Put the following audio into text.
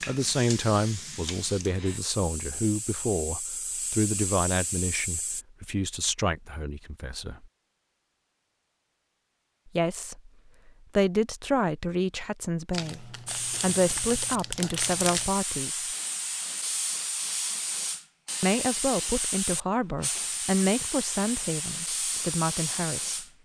At the same time was also beheaded the soldier who, before, through the divine admonition, refused to strike the Holy Confessor. Yes, they did try to reach Hudson's Bay, and they split up into several parties. May as well put into harbour and make for Sandhaven, said Martin Harris.